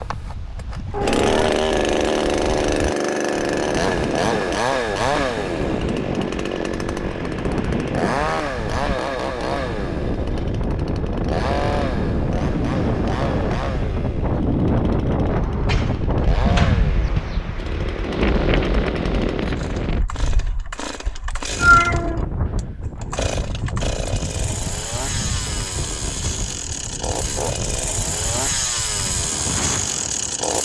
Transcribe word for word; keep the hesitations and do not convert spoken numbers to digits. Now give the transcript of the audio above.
(no speech)